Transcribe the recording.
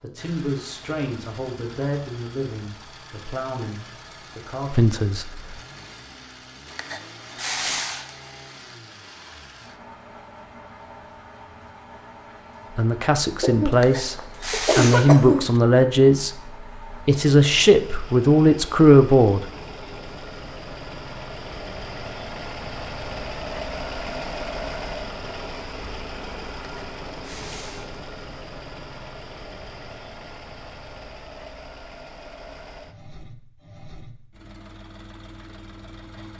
The timbers strain to hold the dead and the living, the ploughmen, the carpenters. And the cassocks in place, and the hymn books on the ledges. It is a ship with all its crew aboard.